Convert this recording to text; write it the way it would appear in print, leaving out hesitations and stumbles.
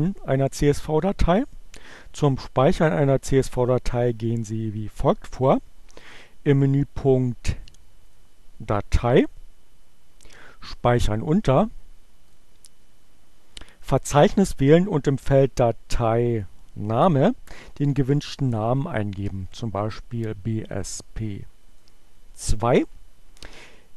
einer CSV-Datei. Zum Speichern einer CSV-Datei gehen Sie wie folgt vor. Im Menüpunkt Datei, Speichern unter, Verzeichnis wählen und im Feld Dateiname den gewünschten Namen eingeben, zum Beispiel BSP2.